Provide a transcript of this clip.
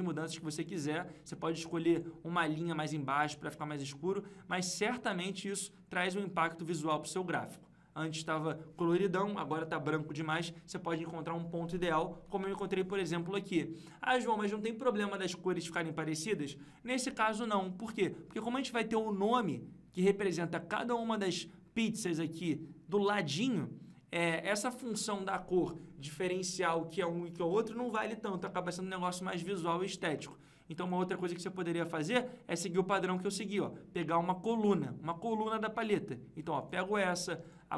mudanças que você quiser. Você pode escolher uma linha mais embaixo para ficar mais escuro, mas certamente isso traz um impacto visual para o seu gráfico. Antes estava coloridão, agora está branco demais. Você pode encontrar um ponto ideal, como eu encontrei, por exemplo, aqui. Ah, João, mas não tem problema das cores ficarem parecidas? Nesse caso, não. Por quê? Porque como a gente vai ter um nome que representa cada uma das pizzas aqui do ladinho, essa função da cor diferencial que é um e que é outro não vale tanto, acaba sendo um negócio mais visual e estético. Então, uma outra coisa que você poderia fazer é seguir o padrão que eu segui, ó, pegar uma coluna da paleta. Então, ó, pego essa,